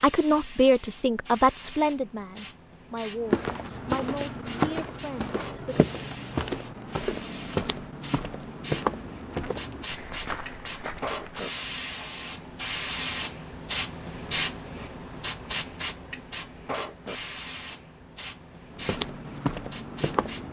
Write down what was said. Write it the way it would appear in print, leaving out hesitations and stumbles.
I could not bear to think of that splendid man, my ward, my most dear friend.